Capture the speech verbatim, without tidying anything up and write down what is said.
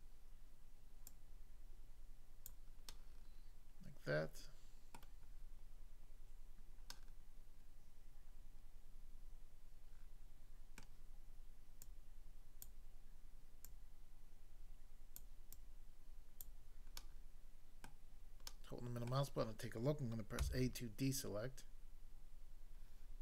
like that. Holding the middle mouse button to take a look. I'm going to press A to deselect.